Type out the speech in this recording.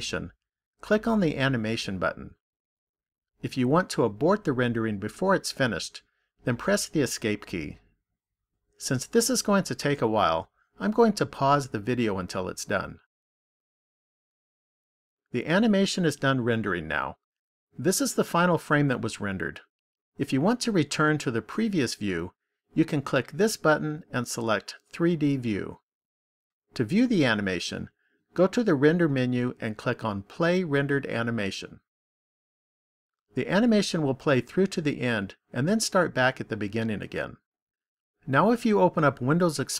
click on the Animation button. If you want to abort the rendering before it's finished, then press the Escape key. Since this is going to take a while, I'm going to pause the video until it's done. The animation is done rendering now. This is the final frame that was rendered. If you want to return to the previous view, you can click this button and select 3D View. To view the animation, go to the Render menu and click on Play Rendered Animation. The animation will play through to the end and then start back at the beginning again. Now if you open up Windows Explorer